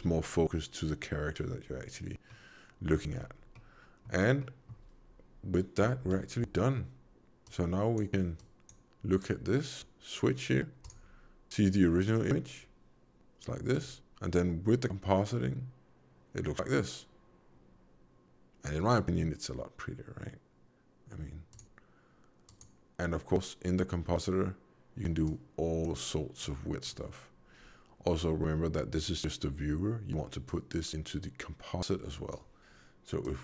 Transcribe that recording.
more focused to the character that you're actually looking at. And with that, we're actually done. So now we can look at this, switch here, see the original image. It's like this. And then with the compositing, it looks like this. And in my opinion, it's a lot prettier, right? I mean, and of course, in the compositor, you can do all sorts of weird stuff. Also remember that this is just a viewer. You want to put this into the composite as well. So if